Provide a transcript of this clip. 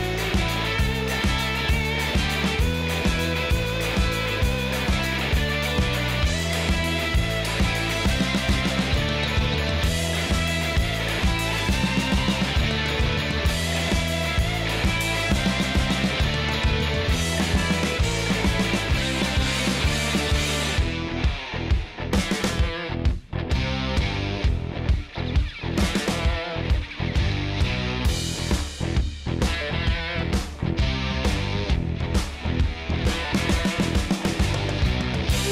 (no speech)